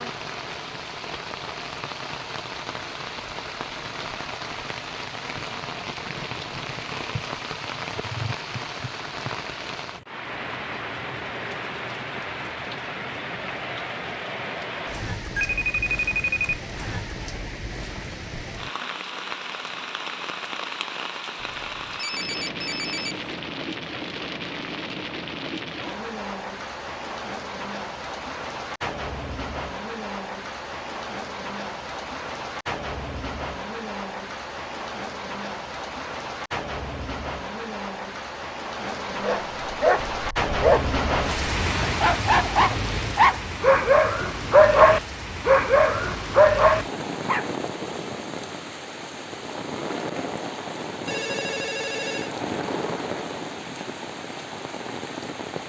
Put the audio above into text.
(no speech)